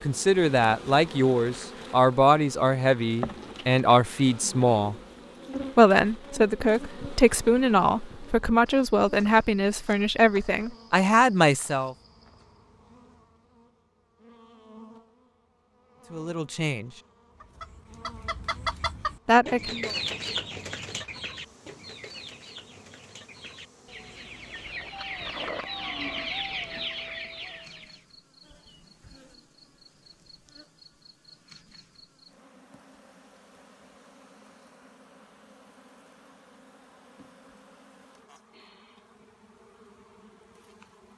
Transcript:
Consider that, like yours, our bodies are heavy and our feet small. Well then, said the cook, take spoon and all, for Camacho's wealth and happiness furnish everything. I had myself to a little change. That I can...